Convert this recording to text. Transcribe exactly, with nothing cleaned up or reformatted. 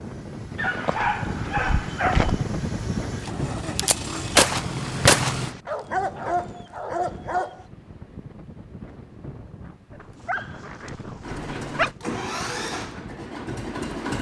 (no speech)